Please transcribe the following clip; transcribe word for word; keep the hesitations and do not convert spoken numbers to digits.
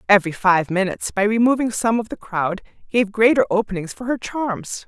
every five minutes by removing some of the crowd gave greater openings for her charms.